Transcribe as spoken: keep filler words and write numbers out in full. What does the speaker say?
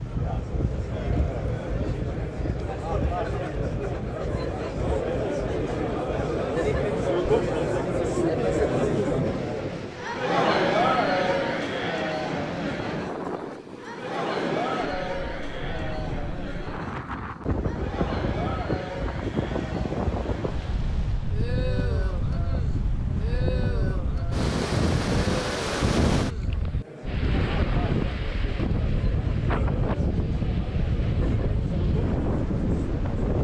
(no speech)